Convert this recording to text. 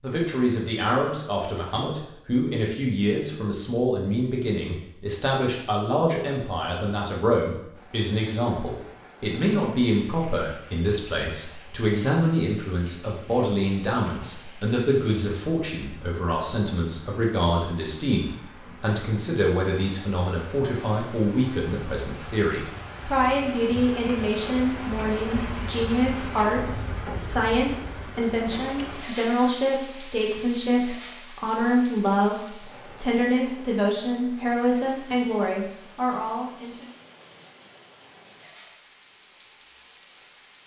The victories of the Arabs after Muhammad, who in a few years from a small and mean beginning established a larger empire than that of Rome, is an example. It may not be improper in this place to examine the influence of bodily endowments and of the goods of fortune over our sentiments of regard and esteem, and to consider whether these phenomena fortify or weaken the present theory. Pride, beauty, indignation, mourning, genius, art, science, invention, generalship, statesmanship, honor, love, tenderness, devotion, heroism, and glory are all